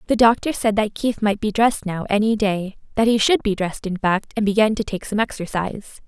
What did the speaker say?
The doctor said that Keith might be dressed now any day, that he should be dressed in fact, and began to take some exercise.